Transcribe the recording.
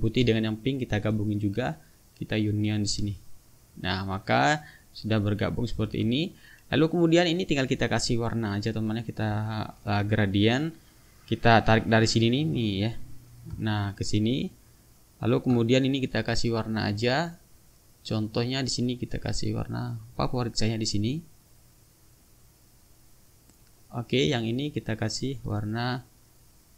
putih dengan yang pink kita gabungin juga, kita union di sini. Nah, maka sudah bergabung seperti ini. Lalu kemudian ini tinggal kita kasih warna aja teman-teman, kita gradient, kita tarik dari sini nih ya. Nah, ke sini. Lalu kemudian ini kita kasih warna aja. Contohnya di sini kita kasih warna favorit saya di sini. Oke, yang ini kita kasih warna